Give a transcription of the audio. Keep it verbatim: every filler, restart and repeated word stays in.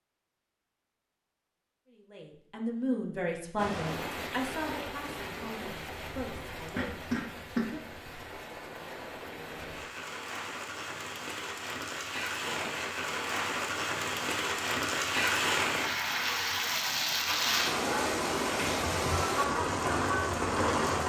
Late, and the moon very splendid, I saw the passing home close to the lake.